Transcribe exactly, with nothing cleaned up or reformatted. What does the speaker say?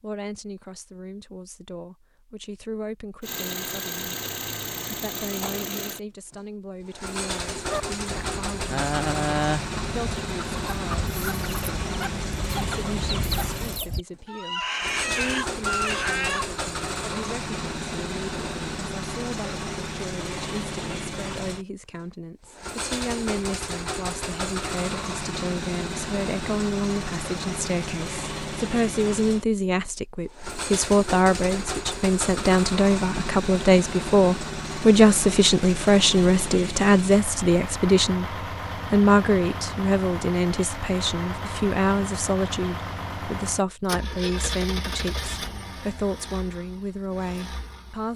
Lord Antony crossed the room towards the door, which he threw open quickly and suddenly. At that very moment he received a stunning blow between the eyes, uh... he felt it with power of the submission to the strength of his appeal. These commanded by but he recognised him immediately, as I saw by the look of joy which instantly spread over his countenance. The two young men listened whilst the heavy tread of Mister Jellyband was heard echoing along the passage and staircase. Sir Percy was an enthusiastic whip. His four thoroughbreds, which had been sent down to Dover a couple of days before, were just sufficiently fresh and restive to add zest to the expedition, and Marguerite revelled in anticipation of the few hours of solitude, with the soft night breeze fanning her cheeks, her thoughts wandering whither away.